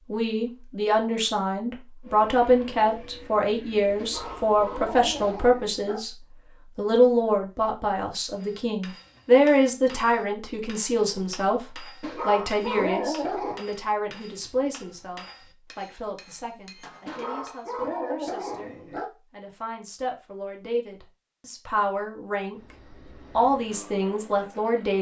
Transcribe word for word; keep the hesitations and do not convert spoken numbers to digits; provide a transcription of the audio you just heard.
We, the undersigned, brought up and kept, for eight years, for professional purposes, the little lord bought by us of the king. There is the tyrant who conceals himself, like Tiberius, and the tyrant who displays himself, like Philip the Second. A hideous husband for her sister, and a fine step for Lord David. His power, rank, all these things left Lord David